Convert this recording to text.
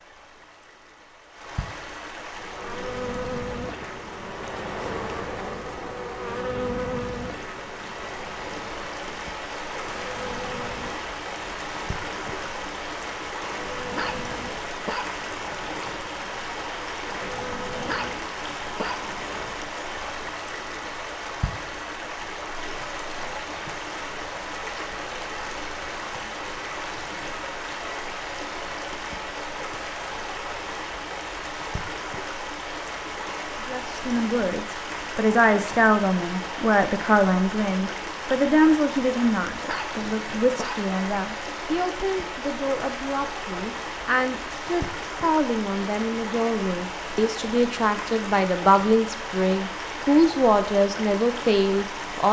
He rushed in the woods, but his eyes scowled on them, whereat the carline grinned. But the damsel heeded him not, but looked wistfully on Ralph. He opened the door abruptly, and stood scowling on them in the doorway, to be attracted by the bubbling spring, whose waters never failed